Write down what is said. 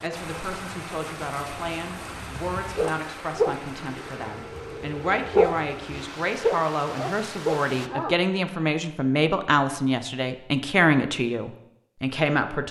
As for the persons who told you about our plan, words cannot express my contempt for them. And right here I accuse Grace Harlow and her sorority of getting the information from Mabel Allison yesterday and carrying it to you, and came out protected.